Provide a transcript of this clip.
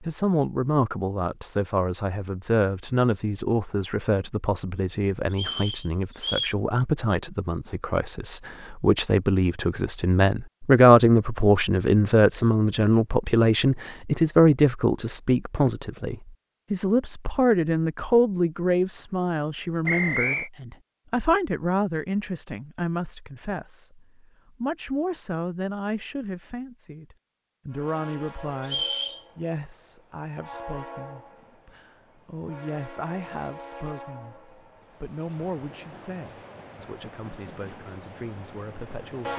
It's somewhat remarkable that, so far as I have observed, none of these authors refer to the possibility of any heightening of the sexual appetite at the monthly crisis, which they believe to exist in men. Regarding the proportion of inverts among the general population, it is very difficult to speak positively. His lips parted in the coldly grave smile she remembered, and I find it rather interesting, I must confess. Much more so than I should have fancied. Durrani replied, "Yes, I have spoken. Oh, yes, I have spoken." But no more would she say. Which accompanied both kinds of dreams were a perpetual